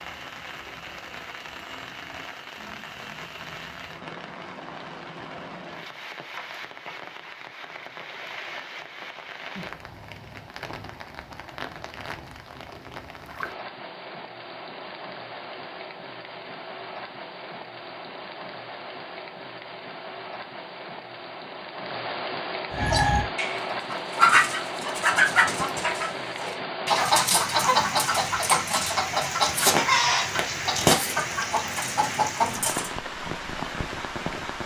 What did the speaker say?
(no speech)